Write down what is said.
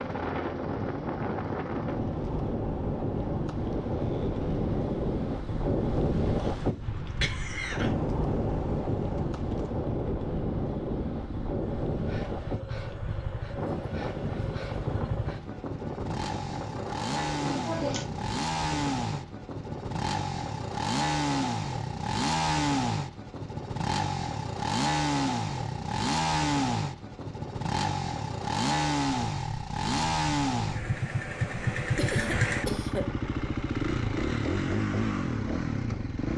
(no speech)